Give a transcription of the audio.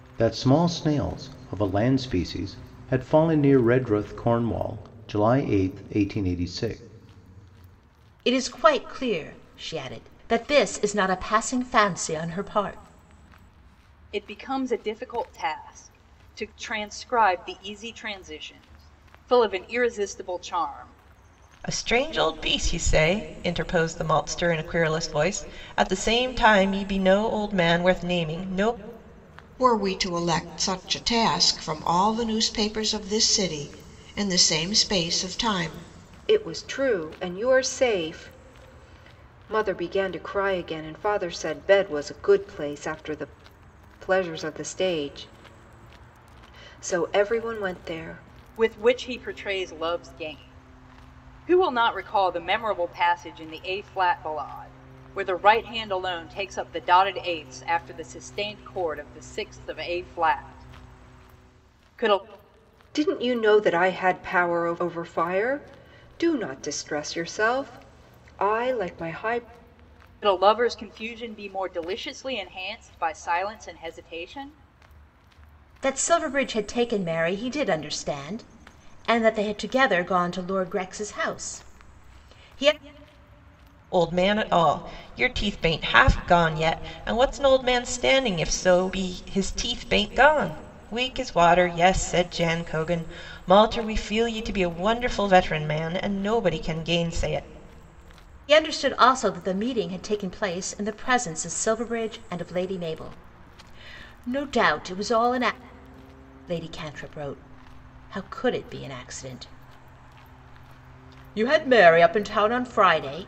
that small snails of a land species had fallen near Redruth, Cornwall, July 8, 1886. It is quite clear, she added, that this is not a passing fancy on her part. It becomes a difficult task to transcribe the easy transitions, full of an irresistible charm. A strange old beast, ye say, interposed the maltster in a querulous voice. At the same time ye be no old man worth naming, no. Were we to elect such a task from all the newspapers of this city in the same space of time. It was true, and you are safe. Mother began to cry again, and Father said bed was a good place after the pleasures of the stage. So everyone went there. With which he portrays love's game. Who will not recall the memorable passage in the A-flat ballade, where the right hand alone takes up the dotted eighths after the sustained chord of the sixth of A-flat? Didn't you know that I had power over fire? Do not distress yourself. I, like my high... Could a lover's confusion be more deliciously enhanced by silence and hesitation? That Silverbridge had taken Mary he did understand, and that they had together gone to Lord Grex's house. He had... Old man at all, your teeth bain't half gone yet, and what's an old man standing if so be his teeth bain't gone? Weak as water, yes, said Jan Cogan. Malter, we feel ye to be a wonderful veteran man, and nobody can gainsay it. He understood also that the meeting had taken place in the presence of Silverbridge and of Lady Mabel. No doubt it was all an accident, Lady Cantrip wrote. How could it be an accident? You had Mary up in town on Friday,